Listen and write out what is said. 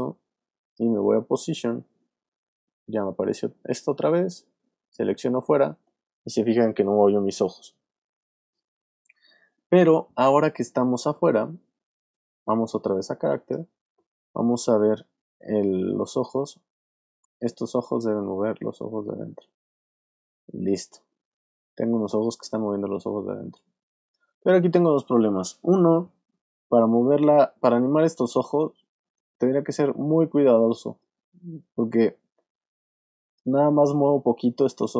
y me voy a Position. Ya me apareció esto otra vez, selecciono fuera y se fijan que no muevo yo mis ojos. Pero ahora que estamos afuera, vamos otra vez a Character, vamos a ver los ojos. Estos ojos deben mover los ojos de adentro. Listo. Tengo unos ojos que están moviendo los ojos de adentro. Pero aquí tengo dos problemas. Uno, para animar estos ojos, tendría que ser muy cuidadoso. Porque nada más muevo poquito estos